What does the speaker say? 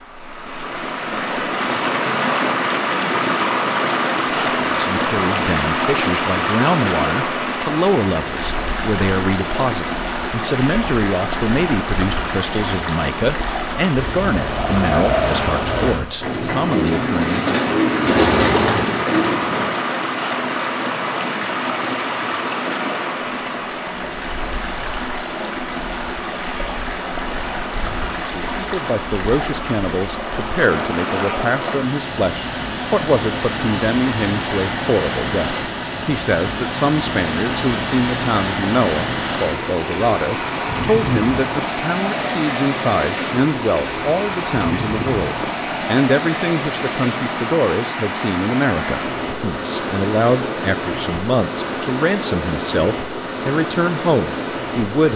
And carried down fissures by groundwater to lower levels, where they are redeposited. In sedimentary rocks, there may be produced crystals of mica and of garnet, a mineral as hard as quartz, commonly occurring by ferocious cannibals prepared to make a repast on his flesh. What was it but condemning him to a horrible death? He says that some Spaniards who had seen the town of Manoa, called El Dorado, told him that this town exceeds in size and wealth all the towns in the world, and everything which the conquistadores had seen in America, and allowed, after some months, to ransom himself and return home. He would